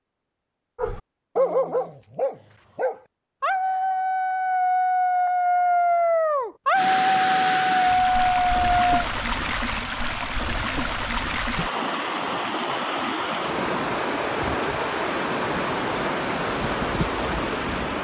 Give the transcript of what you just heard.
(no speech)